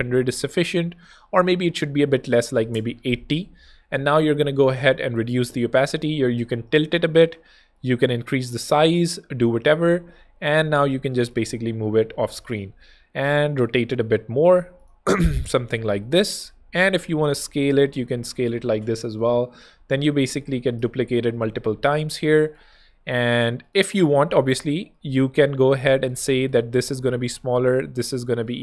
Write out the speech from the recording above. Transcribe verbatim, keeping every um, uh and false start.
hundred is sufficient, or maybe it should be a bit less, like maybe eighty. And now you're going to go ahead and reduce the opacity, or you can tilt it a bit. You can increase the size, do whatever. And now you can just basically move it off screen and rotate it a bit more, something like this. And if you want to scale it, you can scale it like this as well. Then you basically can duplicate it multiple times here. And if you want, obviously, you can go ahead and say that this is going to be smaller, this is going to be